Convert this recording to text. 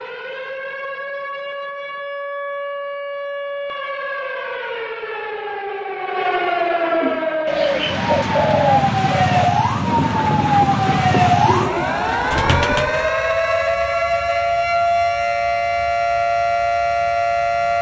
(no speech)